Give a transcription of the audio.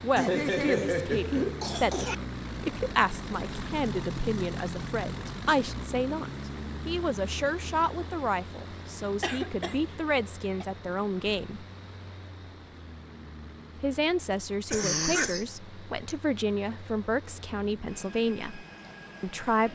"Well, dear Miss Katy," said the King, "if you ask my candid opinion as a friend, I should say not. He was a sure shot with the rifle, so's he could beat the redskins at their own game." His ancestors, who were Quakers, went to Virginia from Berks County, Pennsylvania. The tribe